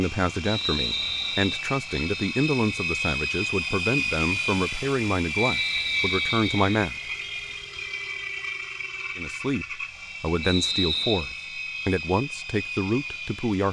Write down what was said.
the passage after me, and trusting that the indolence of the savages would prevent them from repairing my neglect, would return to my mat. In a sleep, I would then steal forth, and at once take the route to Puiarca.